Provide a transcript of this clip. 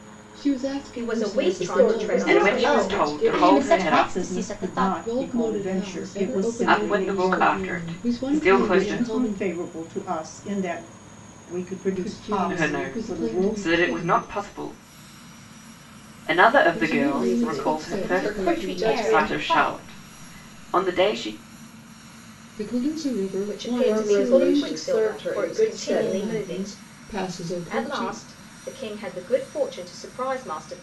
She was asking. It was a waste-charged trail. And when she was told to hold her head up, it was up went the book after it. Still questioned. Unfavorable to us in that we could produce policy so that it was not possible. Another of the girls recalls her first sight of Charlotte. On the day she... The Colenso River, which appeared to be full of quicksilver for its continually moving, passes over. At last, the king had the good fortune to surprise Master